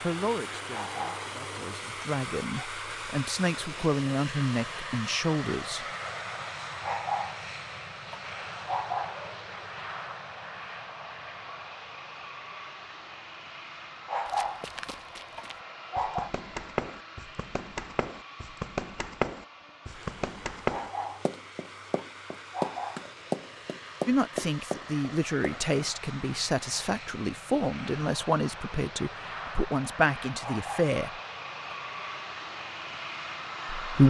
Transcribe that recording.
Caloric dragon, and snakes were coiling around her neck and shoulders. Do not think that the literary taste can be satisfactorily formed unless one is prepared to put one's back into the affair.